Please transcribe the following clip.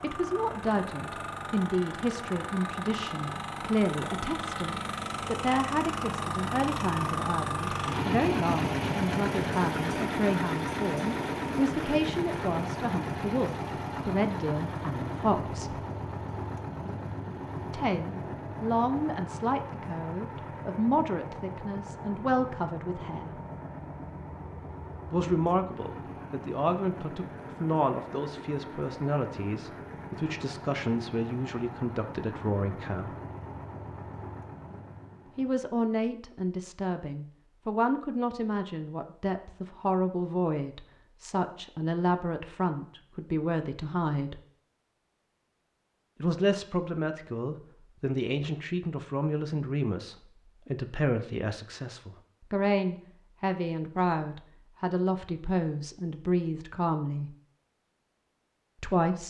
It was not doubted, indeed history and tradition clearly attested, that there had existed in early times in Ireland a very large and rugged hound of greyhound form, whose vocation it was to hunt the wolf, the red deer, and the fox. Tail long and slightly curved, of moderate thickness and well covered with hair. It was remarkable that the argument partook of none of those fierce personalities with which discussions were usually conducted at Roaring Camp. He was ornate and disturbing, for one could not imagine what depth of horrible void such an elaborate front could be worthy to hide. It was less problematical than the ancient treatment of Romulus and Remus, and apparently as successful. Geraint, heavy and proud, had a lofty pose and breathed calmly. Twice